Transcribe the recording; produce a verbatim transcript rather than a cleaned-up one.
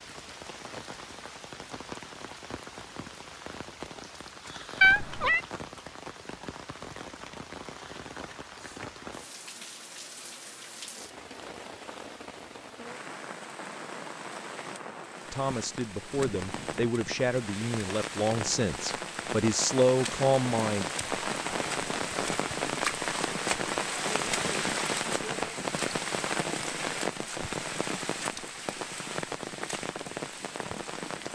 Thomas stood before them, they would have shattered the Union and left long since. But his slow, calm mind